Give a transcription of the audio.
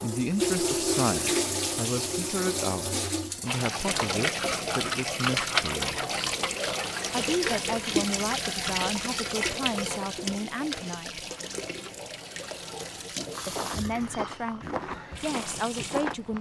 In the interest of science, I will filter it out on the hypothesis that it is mystery. I do hope everyone will like the bazaar and have a good time this afternoon and tonight. And then said Frank, yes, I was afraid you wouldn't